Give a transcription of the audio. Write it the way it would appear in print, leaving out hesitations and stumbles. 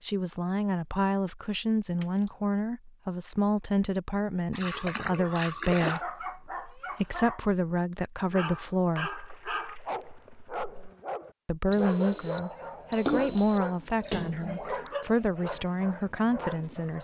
She was lying on a pile of cushions in one corner of a small tented apartment which was otherwise bare, except for the rug that covered the floor. The burly Negro had a great moral effect on her, further restoring her confidence in herself.